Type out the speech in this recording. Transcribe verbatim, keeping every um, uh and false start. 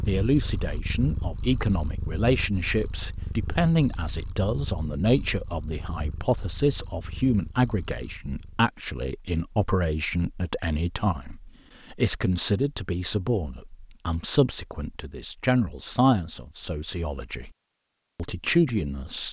the elucidation of economic relationships, depending as it does on the nature of the hypothesis of human aggregation actually in operation at any time, is considered to be subordinate and subsequent to this general science of sociology. Multitudinous